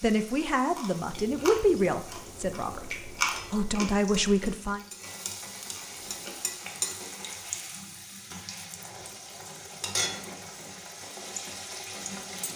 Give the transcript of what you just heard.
Then if we had the mutton, it would be real, said Robert. Oh, don't I wish we could find...